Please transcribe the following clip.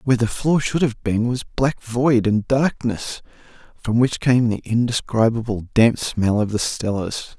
Where the floor should have been was black void and darkness, from which came the indescribable damp smell of the cellars.